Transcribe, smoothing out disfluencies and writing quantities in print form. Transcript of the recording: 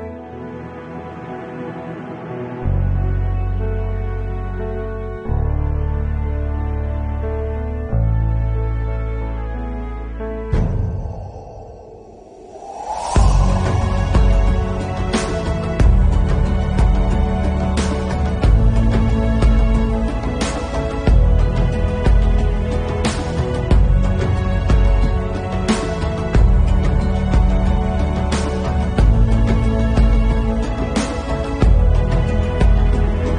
(no speech)